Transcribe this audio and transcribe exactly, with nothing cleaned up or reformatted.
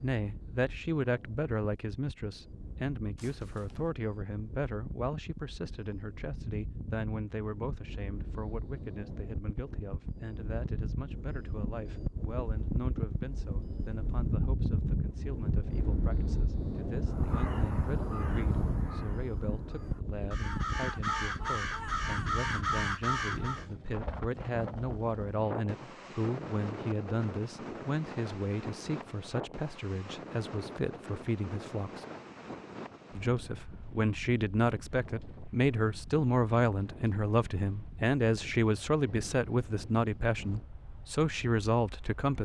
nay, that she would act better like his mistress, and make use of her authority over him better while she persisted in her chastity than when they were both ashamed for what wickedness they had been guilty of, and that it is much better to a life, well and known to have been so, than upon the hopes of the concealment of evil practices. To this the young man readily agreed. So Reubel took the lad and tied him to a cord, and let him down gently into the pit, for it had no water at all in it, who, when he had done this, went his way to seek for such pasturage as was fit for feeding his flocks. Joseph, when she did not expect it, made her still more violent in her love to him, and as she was sorely beset with this naughty passion, so she resolved to compass